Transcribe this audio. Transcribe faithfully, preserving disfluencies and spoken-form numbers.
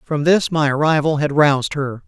From this my arrival had roused her.